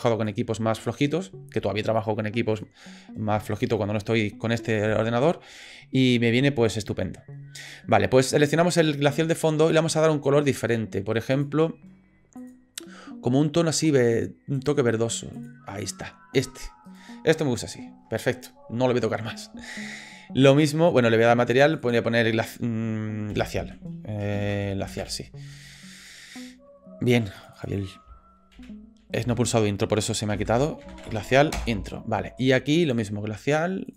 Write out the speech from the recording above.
trabajado con equipos más flojitos, que todavía trabajo con equipos más flojitos cuando no estoy con este ordenador, y me viene pues estupendo. Vale, pues seleccionamos el glacial de fondo y le vamos a dar un color diferente, por ejemplo, como un tono así, un toque verdoso. Ahí está, este me gusta así, perfecto, no le voy a tocar más. Lo mismo, bueno, le voy a dar material, voy a poner glacial, sí. Bien, Javier. No he pulsado intro, por eso se me ha quitado. Glacial, intro. Vale, y aquí lo mismo, glacial.